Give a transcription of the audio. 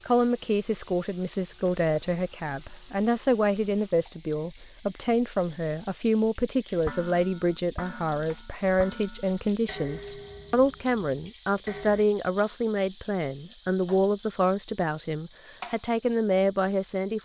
Colin McKeith escorted Mrs. Gildair to her cab, and as they waited in the vestibule, obtained from her a few more particulars of Lady Bridget O'Hara's parentage and conditions. Ronald Cameron, after studying a roughly made plan and the wall of the forest about him, had taken the mare by her sandy